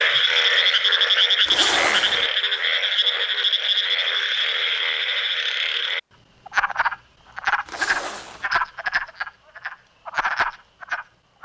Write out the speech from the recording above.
(no speech)